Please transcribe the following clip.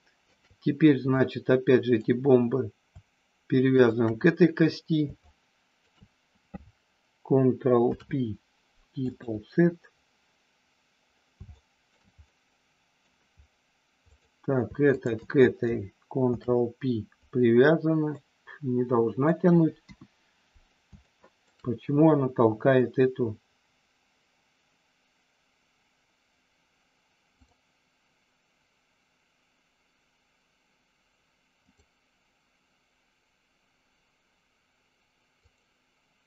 Теперь, значит, опять же эти бомбы перевязываем к этой кости. Ctrl-P, Triple-Set. Так, это к этой Ctrl-P привязано. Не должна тянуть. Почему она толкает эту?